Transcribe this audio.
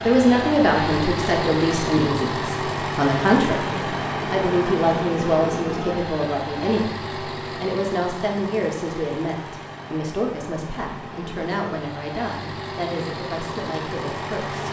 There was nothing about him to excite the least uneasiness. On the contrary, I believe he liked me as well as he was capable of liking anyone. And it was now 7 years since we had met, and Miss Dorcas must pack and turn out whenever I died, that is, if I slit my throat first.